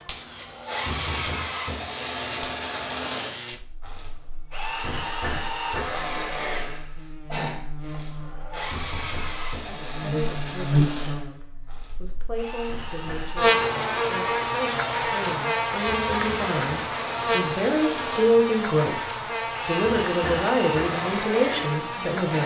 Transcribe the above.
Was playful, good-natured, with various skills and growths, delivered with a variety of intonations that were very